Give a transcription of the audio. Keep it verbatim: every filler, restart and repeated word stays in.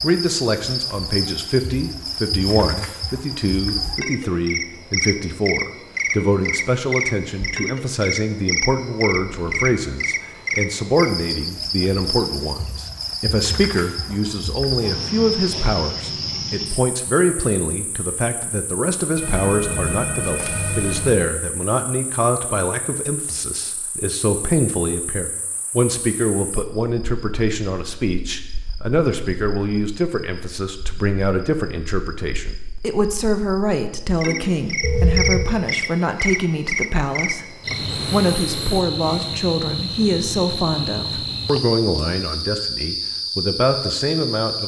Read the selections on pages fifty, fifty-one, fifty-two, fifty-three, and fifty-four, devoting special attention to emphasizing the important words or phrases and subordinating the unimportant ones. If a speaker uses only a few of his powers, it points very plainly to the fact that the rest of his powers are not developed. It is there that monotony caused by lack of emphasis is so painfully apparent. One speaker will put one interpretation on a speech. Another speaker will use different emphasis to bring out a different interpretation. It would serve her right to tell the king and have her punished for not taking me to the palace. One of his poor lost children he is so fond of. We're going line on destiny with about the same amount of